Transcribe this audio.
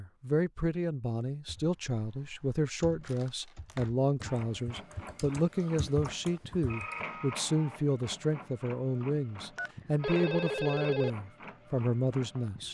Very pretty and bonny, still childish, with her short dress and long trousers, but looking as though she too would soon feel the strength of her own wings and be able to fly away from her mother's mess.